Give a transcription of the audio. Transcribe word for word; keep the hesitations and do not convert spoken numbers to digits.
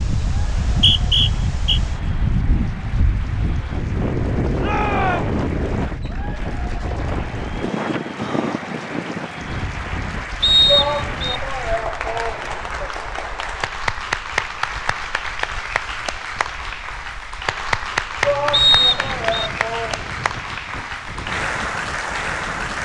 (no speech)